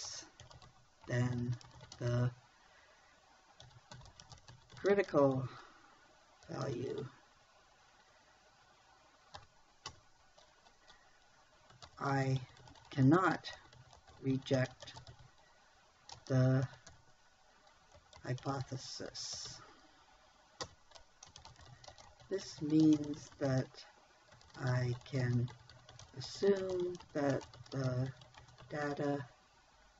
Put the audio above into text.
then the critical value I cannot reject the hypothesis. This means that I can assume that the data